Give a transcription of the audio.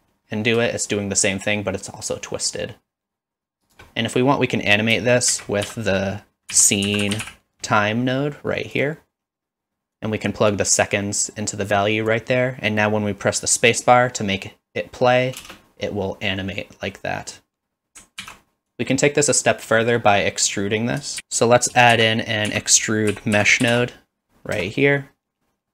and do it, it's doing the same thing, but it's also twisted. And if we want, we can animate this with the scene time node right here. And we can plug the seconds into the value right there. And now when we press the spacebar to make it play, it will animate like that. We can take this a step further by extruding this. So let's add in an extrude mesh node right here.